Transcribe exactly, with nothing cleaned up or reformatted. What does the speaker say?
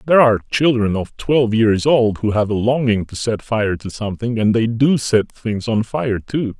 There are children of twelve years old who have a longing to set fire to something, and they do set things on fire too.